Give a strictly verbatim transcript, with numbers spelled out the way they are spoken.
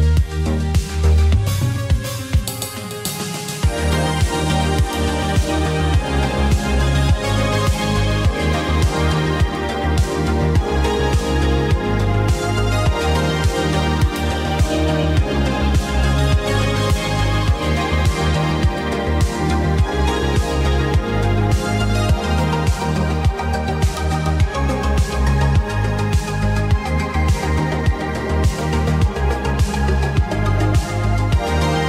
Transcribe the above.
(no speech)